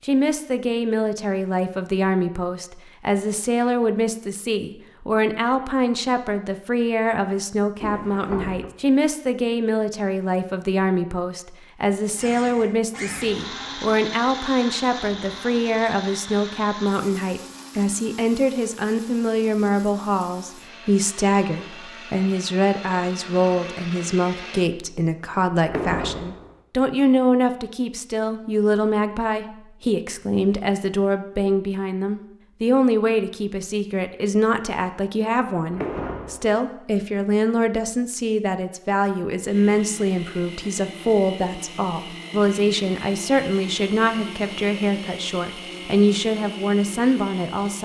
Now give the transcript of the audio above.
She missed the gay military life of the army post, as a sailor would miss the sea, or an alpine shepherd the free air of his snow-capped mountain heights. She missed the gay military life of the army post, as a sailor would miss the sea, or an alpine shepherd the free air of his snow-capped mountain heights. As he entered his unfamiliar marble halls, he staggered, and his red eyes rolled and his mouth gaped in a cod-like fashion. "Don't you know enough to keep still, you little magpie?" he exclaimed as the door banged behind them. "The only way to keep a secret is not to act like you have one. Still, if your landlord doesn't see that its value is immensely improved, he's a fool, that's all. Civilization, I certainly should not have kept your hair cut short, and you should have worn a sunbonnet all summer.